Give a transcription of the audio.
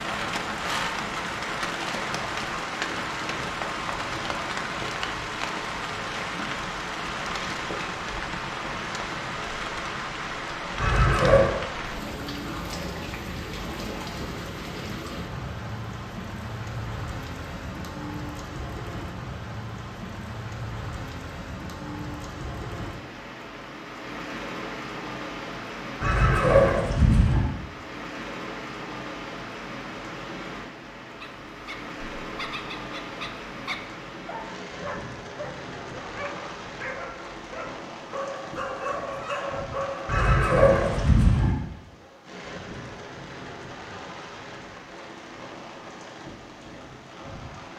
(no speech)